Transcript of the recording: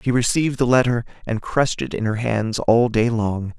He received the letter and crushed it in her hands all day long,